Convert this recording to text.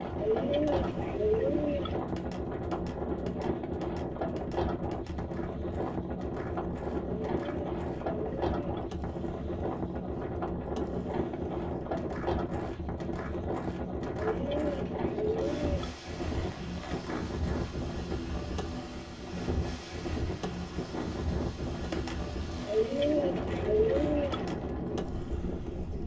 (no speech)